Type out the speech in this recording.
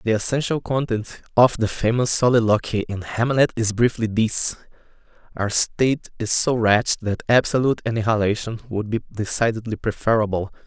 The essential content of the famous soliloquy in Hamlet is briefly this: our state is so wretched that absolute annihilation would be decidedly preferable